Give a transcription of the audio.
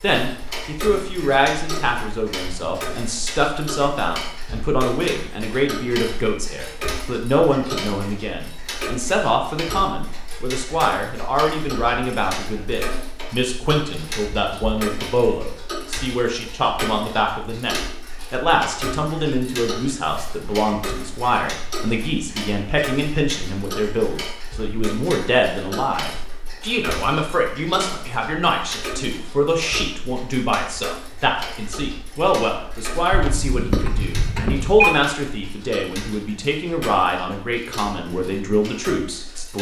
Then he threw a few rags and tatters over himself and stuffed himself out and put on a wig and a great beard of goat's hair, so that no one could know him again, and set off for the common, where the squire had already been riding about a good bit. Miss Quinton killed that one with the bolo. See where she chopped him on the back of the neck. At last he tumbled him into a goose house that belonged to the squire, and the geese began pecking and pinching him with their bills, so that he was more dead than alive. Do you know, I'm afraid you must let me have your night shift too, for the sheet won't do by itself. That I can see. Well, the squire would see what he could do, and he told the master thief a day when he would be taking a ride on a great common where they drilled the troops,